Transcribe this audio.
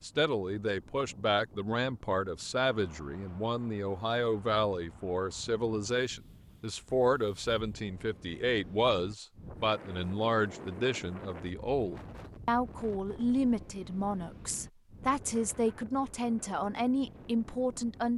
Steadily, they pushed back the rampart of savagery and won the Ohio Valley for civilization. This fort of 1758 was but an enlarged edition of the old. Now call limited monarchs. That is, they could not enter on any important